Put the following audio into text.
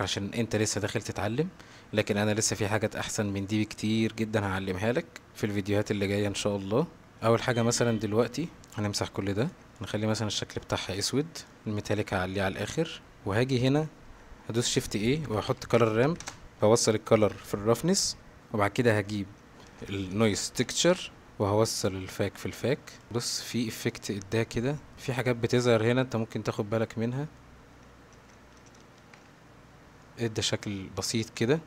عشان انت لسه داخل تتعلم، لكن انا لسه في حاجات احسن من دي بكتير جدا هعلمها لك في الفيديوهات اللي جايه ان شاء الله. اول حاجه مثلا دلوقتي هنمسح كل ده، نخلي مثلا الشكل بتاعها اسود، الميتاليك هعليه على الاخر، وهاجي هنا هدوس شيفت ايه وهحط كلر رامب، هوصل الكلر في الرفنس، وبعد كده هجيب النويز تكتشر وهوصل الفاك في الفاك. بص في افكت اداه كده، في حاجات بتظهر هنا انت ممكن تاخد بالك منها، ادى شكل بسيط كده.